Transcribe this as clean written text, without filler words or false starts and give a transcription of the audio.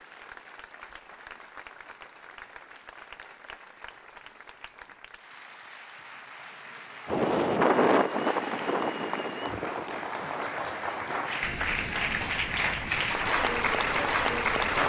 (no speech)